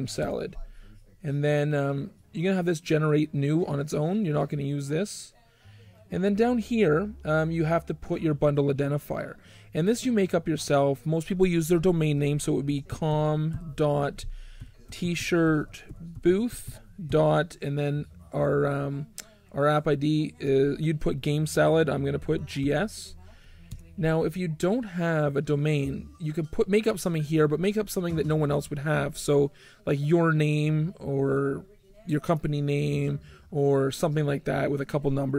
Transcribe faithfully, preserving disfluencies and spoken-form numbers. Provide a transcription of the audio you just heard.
salad. And then um, you're going to have this generate new on its own. You're not going to use this. And then down here, um, you have to put your bundle identifier. And this you make up yourself. Most people use their domain name, so it would be com dot t-shirt booth dot, and then our um, our app I D, is, you'd put game salad. I'm going to put G S. Now, if you don't have a domain, you can put make up something here, but make up something that no one else would have. So, like your name or your company name or something like that with a couple numbers.